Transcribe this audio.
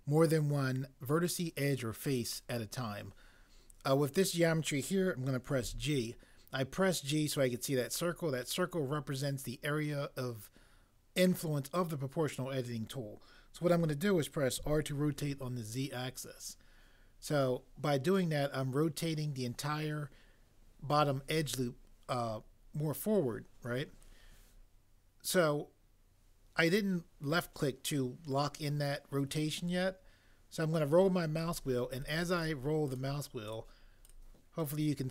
more than one vertice, edge, or face at a time. With this geometry here, I'm going to press G. I press G so I can see that circle. That circle represents the area of influence of the proportional editing tool. So what I'm going to do is press R to rotate on the Z axis. So by doing that, I'm rotating the entire bottom edge loop more forward, right? So I didn't left click to lock in that rotation yet. So I'm going to roll my mouse wheel, and as I roll the mouse wheel, hopefully you can